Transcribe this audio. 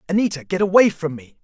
Anita, get away from me!